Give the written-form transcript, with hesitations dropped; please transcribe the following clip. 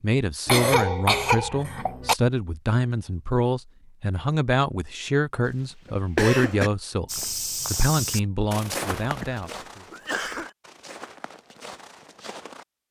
made of silver and rock crystal, studded with diamonds and pearls, and hung about with sheer curtains of embroidered yellow silk. The palanquin belongs without doubt